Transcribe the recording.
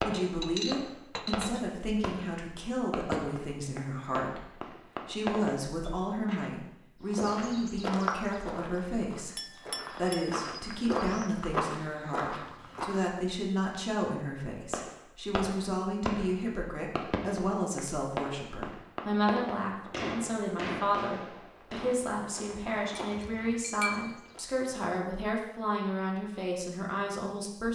Would you believe it? Instead of thinking how to kill the ugly things in her heart, she was, with all her might, resolving to be more careful of her face. That is, to keep down the things in her heart, so that they should not show in her face. She was resolving to be a hypocrite as well as a self-worshipper. My mother laughed, and so did my father, but his laugh soon perished in a dreary sigh. Skirts, however, with hair flying around her face and her eyes almost bursting